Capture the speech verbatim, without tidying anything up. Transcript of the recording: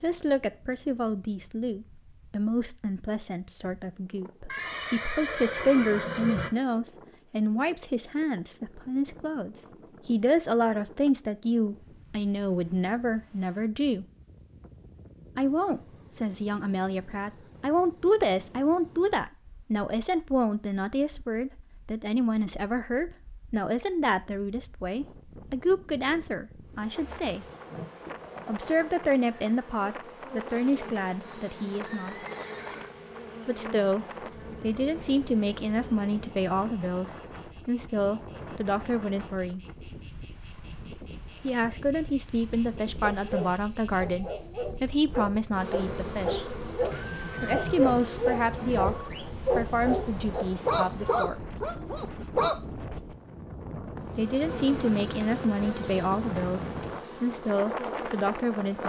Just look at Percival B's loop, a most unpleasant sort of goop. He pokes his fingers in his nose and wipes his hands upon his clothes. He does a lot of things that you, I know, would never, never do. I won't, says young Amelia Pratt. I won't do this, I won't do that. Now isn't won't the naughtiest word that anyone has ever heard? Now isn't that the rudest way? A goop could answer, I should say. Observe the turnip in the pot, the tern is glad that he is not. But still, they didn't seem to make enough money to pay all the bills, and still, the doctor wouldn't worry. He asked couldn't he sleep in the fish pond at the bottom of the garden, if he promised not to eat the fish. For Eskimos, perhaps the auk performs the duties of the stork. They didn't seem to make enough money to pay all the bills, and still, the doctor wouldn't